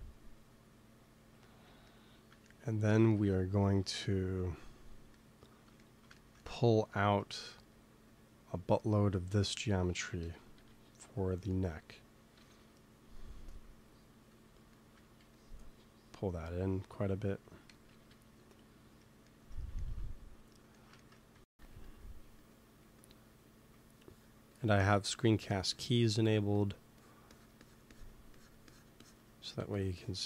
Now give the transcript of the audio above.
And then we are going to pull out a buttload of this geometry for the neck. Pull that in quite a bit. And I have screencast keys enabled, so that way you can